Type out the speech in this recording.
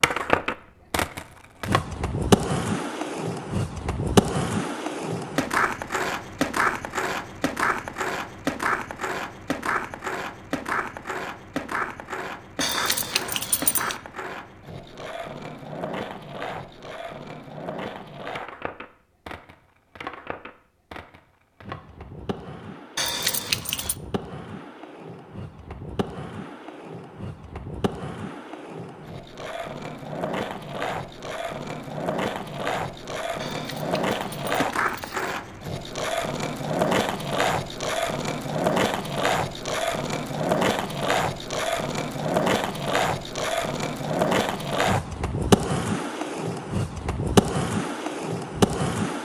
(no speech)